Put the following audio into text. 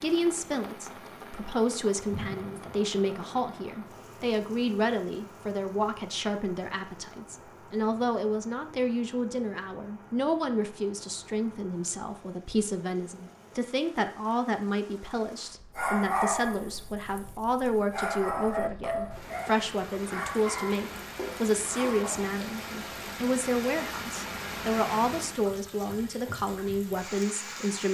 Gideon Spilett proposed to his companions that they should make a halt here. They agreed readily, for their walk had sharpened their appetites, and although it was not their usual dinner hour, no one refused to strengthen himself with a piece of venison. To think that all that might be pillaged, and that the settlers would have all their work to do over again, fresh weapons and tools to make, was a serious matter. It was their warehouse. There were all the stores belonging to the colony, weapons, instruments,